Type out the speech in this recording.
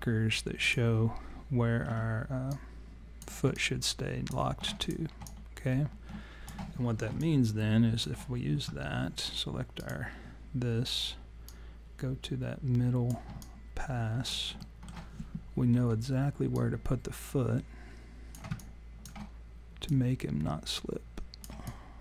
markers that show where our foot should stay locked to. Okay, and what that means then is if we use that, select this, go to that middle pass, we know exactly where to put the foot to make him not slip.